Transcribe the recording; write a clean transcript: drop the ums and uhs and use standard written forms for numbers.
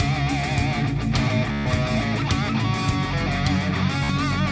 (no speech)